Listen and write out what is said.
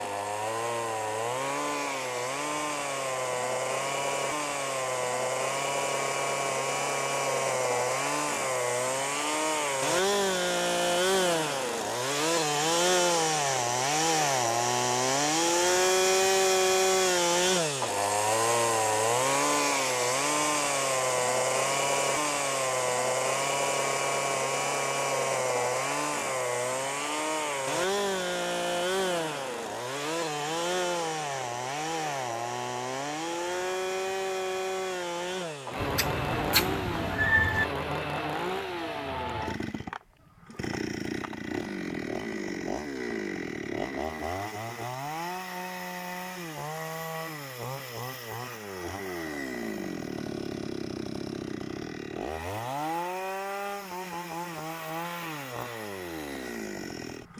(no speech)